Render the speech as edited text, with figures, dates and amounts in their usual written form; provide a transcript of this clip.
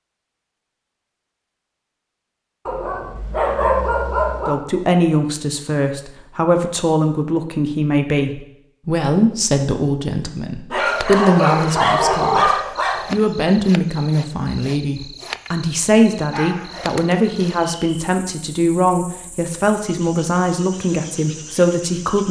Go to any youngsters first, however tall and good-looking he may be. Well, said the old gentleman, twiddling round his wife's collar, you are bent on becoming a fine lady. And he says, Daddy, that whenever he has been tempted to do wrong, he has felt his mother's eyes looking at him so that he could